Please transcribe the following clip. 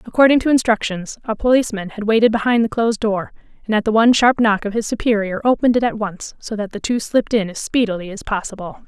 According to instructions, a policeman had waited behind the closed door, and at the one sharp knock of his superior opened it at once, so that the two slipped in as speedily as possible.